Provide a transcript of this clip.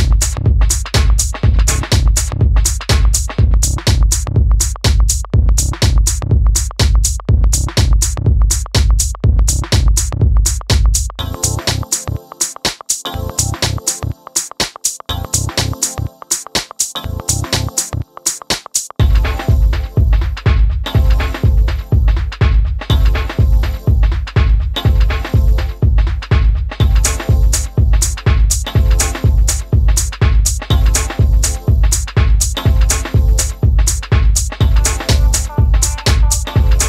(no speech)